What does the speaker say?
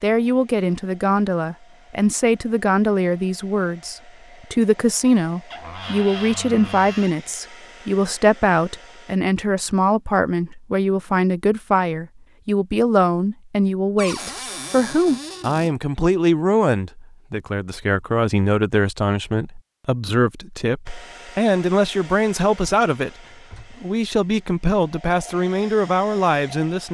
There you will get into the gondola and say to the gondolier these words, "To the casino." You will reach it in 5 minutes. You will step out and enter a small apartment where you will find a good fire. You will be alone and you will wait. For whom? I am completely ruined, declared the Scarecrow as he noted their astonishment. Observed Tip. And unless your brains help us out of it, we shall be compelled to pass the remainder of our lives in this